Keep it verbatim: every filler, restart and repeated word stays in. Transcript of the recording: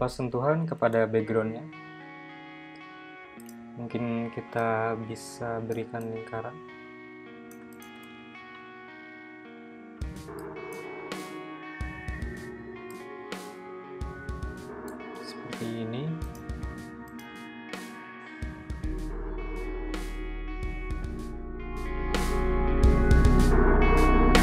sentuhan kepada backgroundnya. Mungkin kita bisa berikan lingkaran. Seperti ini.